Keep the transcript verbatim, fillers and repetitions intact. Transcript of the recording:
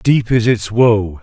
Deep is its woe.